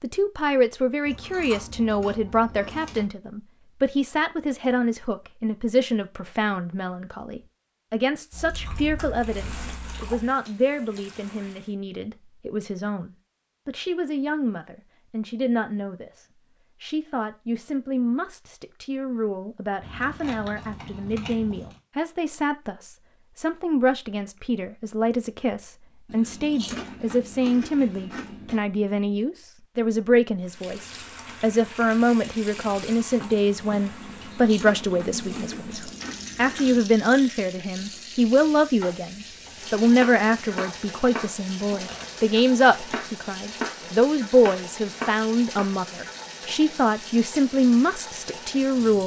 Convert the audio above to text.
The two pirates were very curious to know what had brought their captain to them, but he sat with his head on his hook in a position of profound melancholy. Against such fearful evidence it was not their belief in him that he needed, it was his own. But she was a young mother, and she did not know this. She thought you simply must stick to your rule about half an hour after the midday meal. As they sat thus, something brushed against Peter as light as a kiss, and stayed there, as if saying timidly, "Can I be of any use?" There was a break in his voice, as if for a moment he recalled innocent days when... But he brushed away the sweetness with his hook. After you have been unfair to him, he will love you again, but will never afterwards be quite the same boy. "The game's up," he cried. "Those boys have found a mother." She thought you simply must stick to your rule